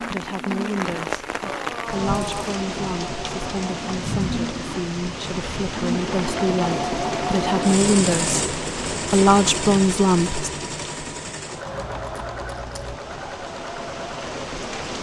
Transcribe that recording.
that had no windows. A large chromed lamp suspended from the centre of the ceiling shed a flickering, ghostly light, but it had no windows. A large bronze lamp